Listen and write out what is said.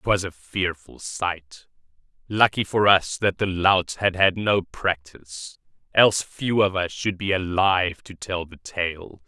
'Twas a fearful sight. Lucky for us that the louts had had no practice, else few of us should be alive to tell the tale.